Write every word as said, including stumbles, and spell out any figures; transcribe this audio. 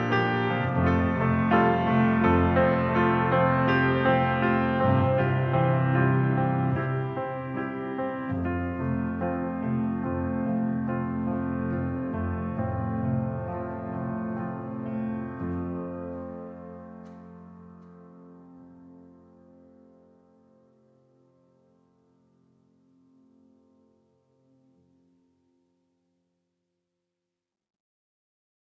(no speech)